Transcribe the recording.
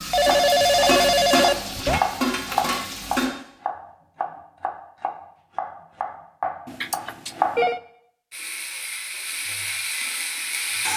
(no speech)